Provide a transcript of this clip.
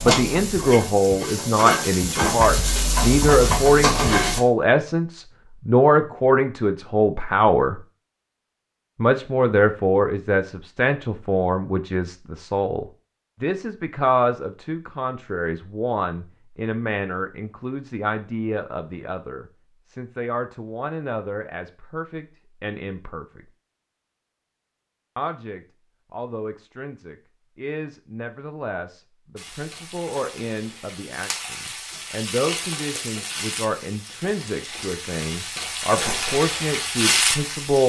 But the integral whole is not in each part, neither according to its whole essence, nor according to its whole power. Much more, therefore, is that substantial form which is the soul. This is because of two contraries. One, in a manner, includes the idea of the other, since they are to one another as perfect and imperfect. Object, although extrinsic, is, nevertheless, the principle or end of the action, and those conditions which are intrinsic to a thing are proportionate to its principle